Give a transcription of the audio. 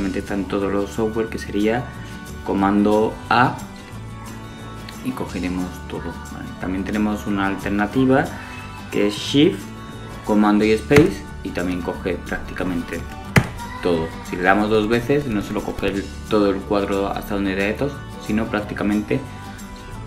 Están todos los software, que sería comando A y cogeremos todo, ¿vale? También tenemos una alternativa que es Shift, comando y Space, y también coge prácticamente todo. Si le damos 2 veces no solo coge todo el cuadro hasta donde da datos, sino prácticamente